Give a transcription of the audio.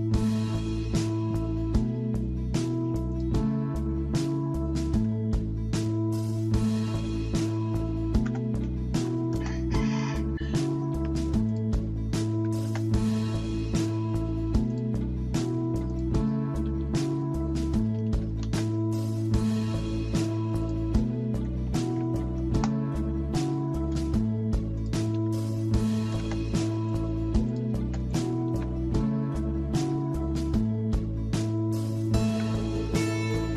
(no speech)